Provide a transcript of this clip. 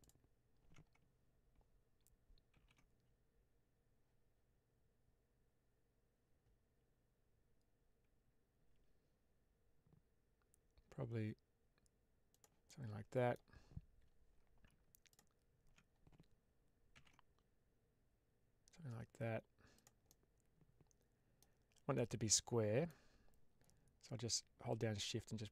Probably something like that. Something like that. I want that to be square. So I'll just hold down Shift and just